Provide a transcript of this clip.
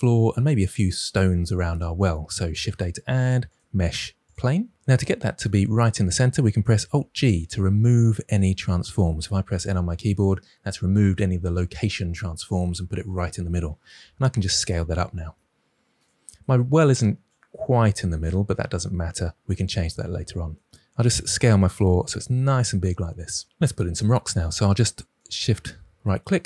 floor and maybe a few stones around our well. So Shift A to add, mesh plane. Now to get that to be right in the center, we can press Alt G to remove any transforms. If I press N on my keyboard, that's removed any of the location transforms and put it right in the middle. And I can just scale that up now. My well isn't quite in the middle, but that doesn't matter. We can change that later on. I'll just scale my floor so it's nice and big like this. Let's put in some rocks now. So I'll just Shift right click